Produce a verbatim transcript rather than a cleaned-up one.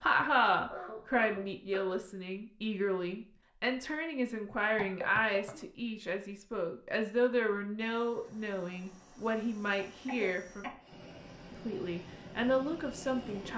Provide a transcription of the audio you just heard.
Ha ha! cried Mitya, listening eagerly, and turning his inquiring eyes to each as he spoke, as though there were no knowing what he might hear from completely, and a look of something